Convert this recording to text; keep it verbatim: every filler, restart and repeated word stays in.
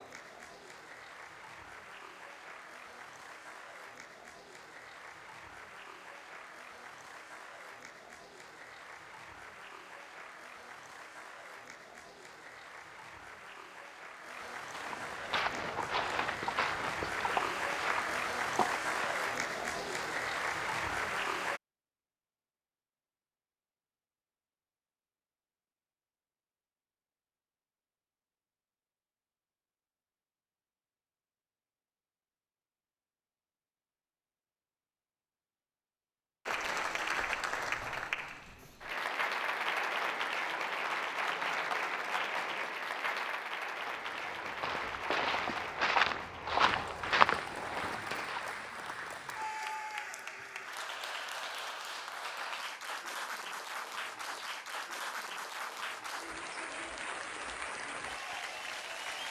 (no speech)